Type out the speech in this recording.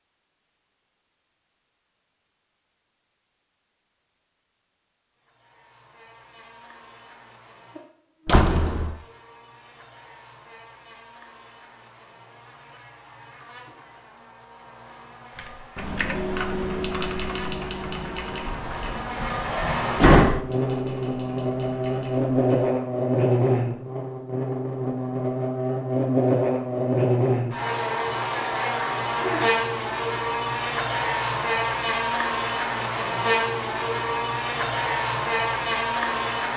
(no speech)